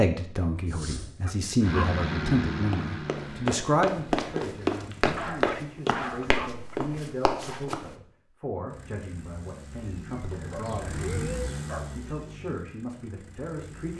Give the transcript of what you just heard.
Egged Don Quixote. As he's seen, we have a retentive memory. To describe for, judging by what famed trumpeter abroad, he felt sure she must be the fairest creature